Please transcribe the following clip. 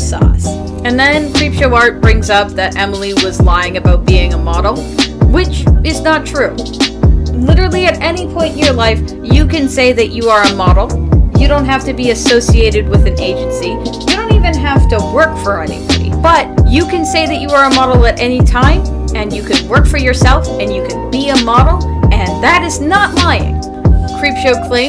sauce. And then Creepshow Art brings up that Emily was lying about being a model, which is not true. Literally at any point in your life, you can say that you are a model. You don't have to be associated with an agency. You don't even have to work for anybody. But you can say that you are a model at any time, and you can work for yourself, and you can be a model, and that is not lying. Creepshow claims